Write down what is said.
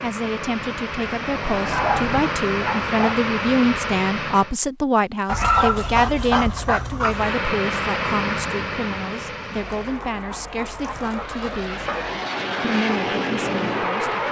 as they attempted to take up their posts 2 by 2 in front of the reviewing stand opposite the White House, they were gathered in and swept away by the police like common street criminals, their golden banners scarcely flung to the breeze. Many of these neighbors